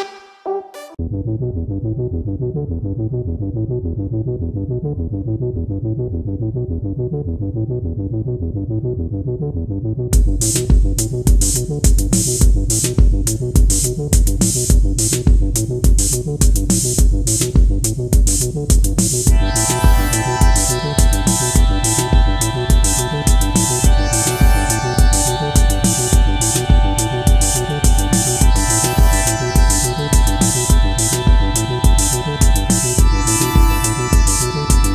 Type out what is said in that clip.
(no speech)